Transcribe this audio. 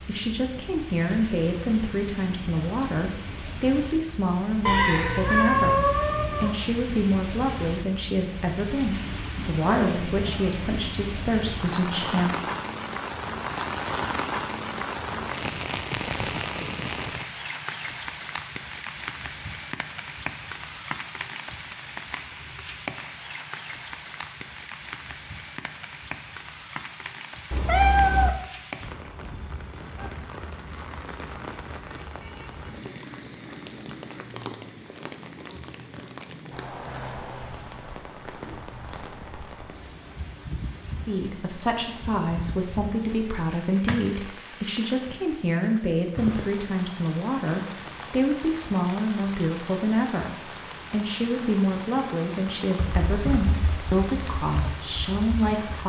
If she just came here and bathed them 3 times in the water, they would be smaller and more beautiful than ever, and she would be more lovely than she has ever been. The water with which he had quenched his thirst was enchanted. Of such a size was something to be proud of indeed. If she just came here and bathed them 3 times in the water, they would be smaller and more beautiful than ever, and she would be more lovely than she has ever been. The gilded cross shone like